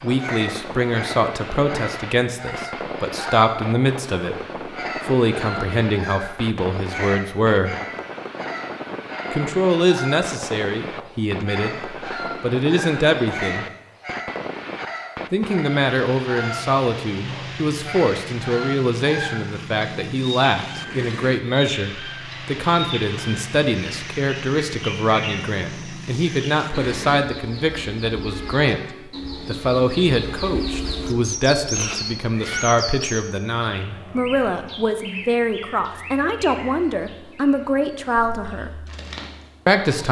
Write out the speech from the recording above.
Weekly, Springer sought to protest against this, but stopped in the midst of it, fully comprehending how feeble his words were. "Control is necessary," he admitted, "but it isn't everything." Thinking the matter over in solitude, he was forced into a realization of the fact that he lacked, in a great measure, the confidence and steadiness characteristic of Rodney Grant, and he could not put aside the conviction that it was Grant, the fellow he had coached, who was destined to become the star pitcher of the Nine. Marilla was very cross, and I don't wonder. I'm a great trial to her. Practice time.